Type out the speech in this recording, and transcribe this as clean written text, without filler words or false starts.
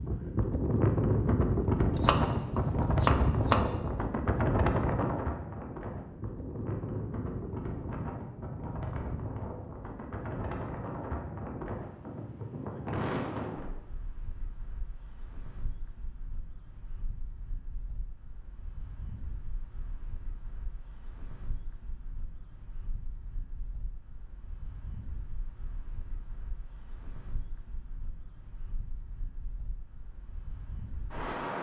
(no speech)